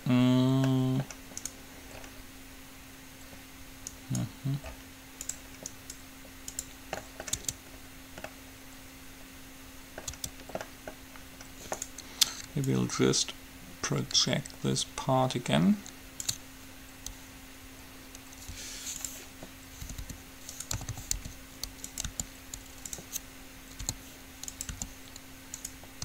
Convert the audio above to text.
Maybe I'll just project this part again.